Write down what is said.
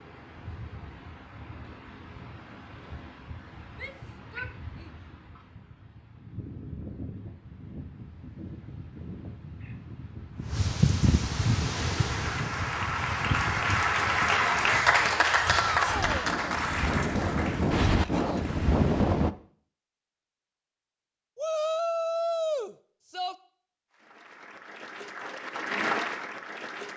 Woo! So